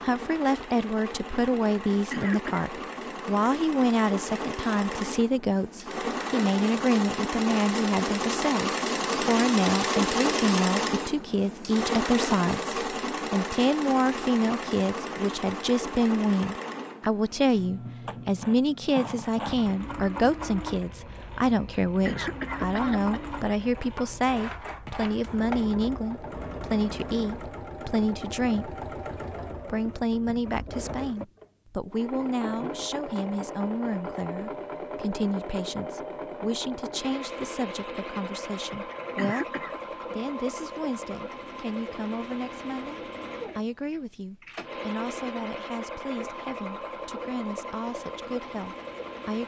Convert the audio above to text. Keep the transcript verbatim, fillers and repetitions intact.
Humphrey left Edward to put away these in the cart. While he went out a second time to see the goats, he made an agreement with the man who had them for sale, for a male and three females with two kids each at their sides, and ten more female kids which had just been weaned. I will tell you, as many kids as I can, or goats and kids, I don't care which. I don't know, but I hear people say, plenty of money in England, plenty to eat, plenty to drink, bring plenty money back to Spain. But we will now show him his own room, Clara," continued Patience, wishing to change the subject of conversation. "Well, then this is Wednesday. Can you come over next Monday? I agree with you, and also that it has pleased Heaven to grant us all such good health. I